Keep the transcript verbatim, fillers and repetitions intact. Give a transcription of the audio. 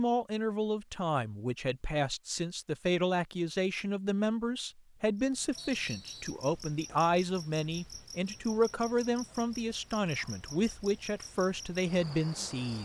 small interval of time which had passed since the fatal accusation of the members had been sufficient to open the eyes of many and to recover them from the astonishment with which at first they had been seized.